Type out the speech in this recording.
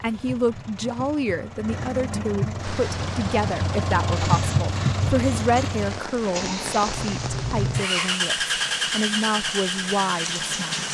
and he looked jollier than the other two put together, if that were possible, for his red hair curled in saucy, tight little ringlets, and his mouth was wide with smiles.